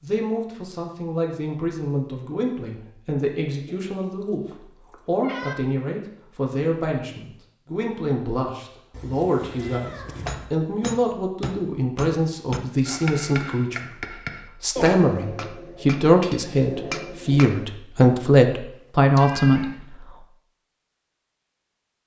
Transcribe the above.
They moved for something like the imprisonment of Gwynplaine and the execution of the wolf, or, at any rate, for their banishment. Gwynplaine blushed, lowered his eyes, and knew not what to do in presence of this innocent creature. Stammering, he turned his head, feared, and fled. Replied Altamont,